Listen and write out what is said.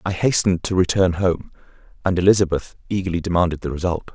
I hastened to return home, and Elizabeth eagerly demanded the result.